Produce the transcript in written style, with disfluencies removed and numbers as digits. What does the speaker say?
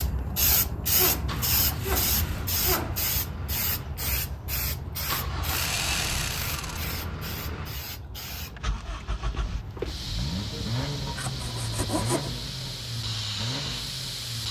(no speech)